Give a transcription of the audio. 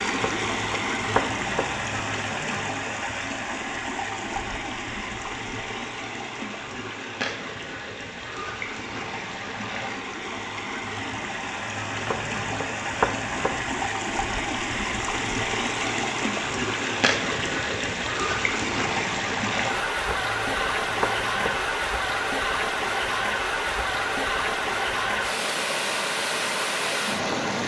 (no speech)